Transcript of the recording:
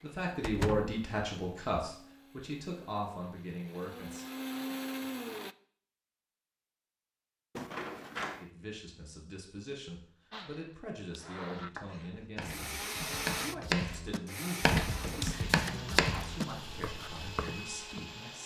The fact that he wore detachable cuffs, which he took off on beginning work, and a viciousness of disposition, but it prejudiced the old Etonian against him. You are interested in music. Perhaps you might care to volunteer to speak.